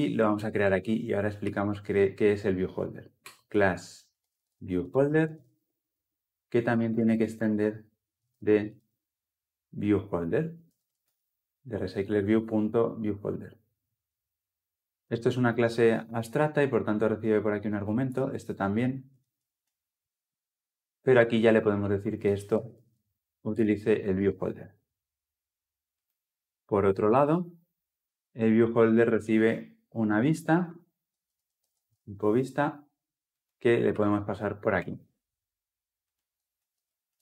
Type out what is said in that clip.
Y lo vamos a crear aquí y ahora explicamos qué es el viewholder. Class viewholder, que también tiene que extender de viewholder, de recyclerView.viewholder. Esto es una clase abstracta y por tanto recibe por aquí un argumento, esto también. Pero aquí ya le podemos decir que esto utilice el viewholder. Por otro lado, el viewholder recibe una vista, tipo vista, que le podemos pasar por aquí.